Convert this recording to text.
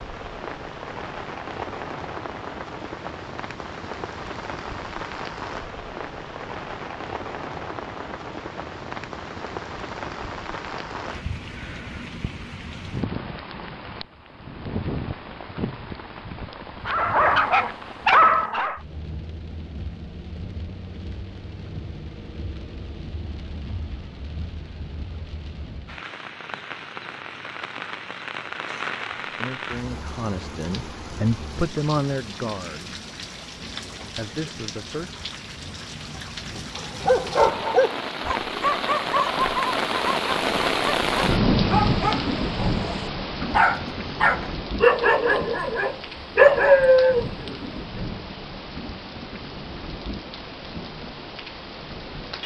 Coniston and put them on their guard, as this was the first.